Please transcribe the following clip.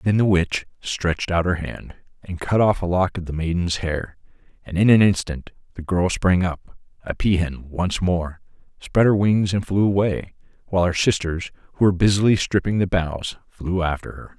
Then the witch stretched out her hand and cut off a lock of the maiden's hair, and in an instant the girl sprang up, a peahen once more, spread her wings and flew away, while her sisters, who were busily stripping the boughs, flew after her.